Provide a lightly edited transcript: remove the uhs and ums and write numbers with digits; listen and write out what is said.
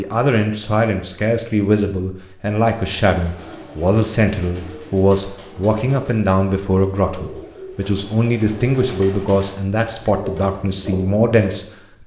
The other inside him, scarcely visible and like a shadow, was a sentinel who was walking up and down before a grotto, which was only distinguishable because in that spot the darkness seemed more dense